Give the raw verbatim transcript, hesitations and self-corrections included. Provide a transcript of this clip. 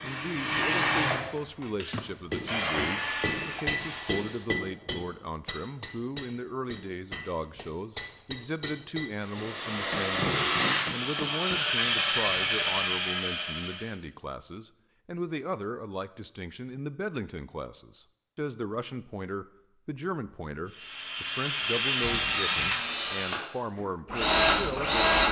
Indeed, to illustrate the close relationship of the two breeds, the case is quoted of the late Lord Antrim, who, in the early days of dog shows, exhibited two animals from the same breed, and with the one obtained a prize or honorable mention in the dandy classes, and with the other a like distinction in the Bedlington classes, as the Russian pointer, the German pointer, the French double-nosed griffon, and, far more important still,